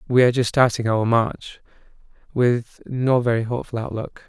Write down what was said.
We are just starting our march with no very hopeful outlook.